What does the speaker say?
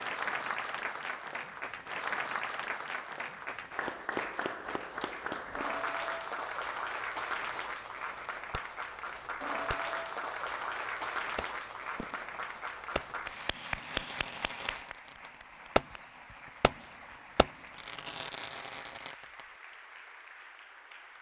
(no speech)